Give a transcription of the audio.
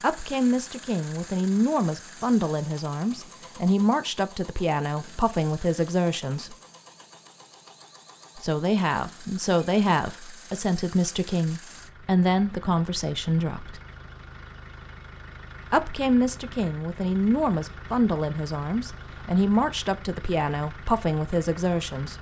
Up came Mr. King with an enormous bundle in his arms, and he marched up to the piano, puffing with his exertions. "So they have, assented Mr. King, and then the conversation dropped. Up came Mr. King with an enormous bundle in his arms, and he marched up to the piano, puffing with his exertions.